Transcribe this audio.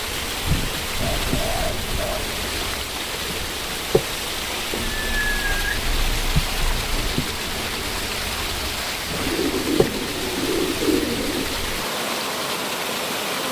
(no speech)